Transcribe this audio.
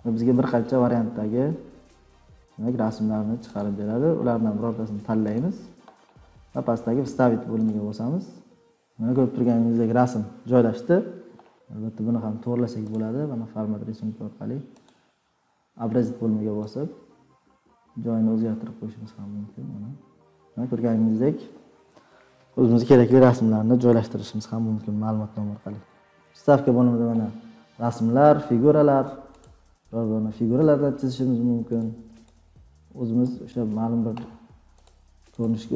Bizga bir qancha variantdagi rasmlarni chiqarib beradi. Ulardan birortasini tanlaymiz va pastdagi vstavit bo'limiga bosamiz. Mana ko'rib turganingizdek rasm joylashdi. Albatta buni ham to'g'rilasak bo'ladi. Mana format rисунок orqali обрезать bo'limiga bosib joyini o'zgartirib qo'yishimiz ham mumkin. Mana ko'rganingizdek o'zimizga kerakli rasmlarni joylashtirishimiz ham mumkin ma'lumotnoma orqali. Vstavka bo'limida mana rasmlar, figuralar, buni figuralardan chizishimiz mumkin. O'zimiz o'sha ma'lum bir ko'rinishga